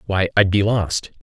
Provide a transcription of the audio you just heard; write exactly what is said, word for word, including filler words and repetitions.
why, I'd be lost.